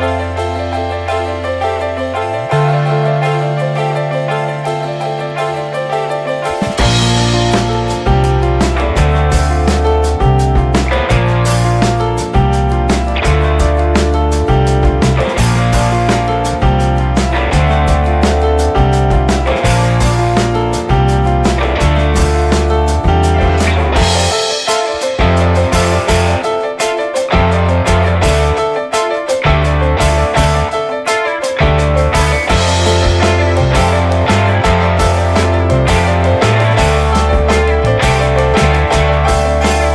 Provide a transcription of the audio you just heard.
(no speech)